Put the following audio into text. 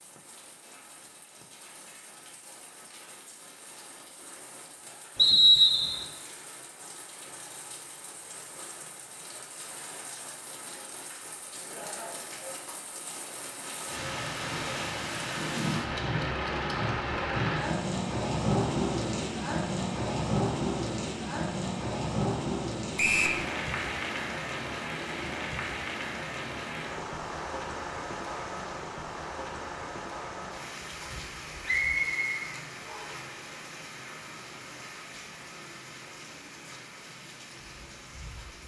(no speech)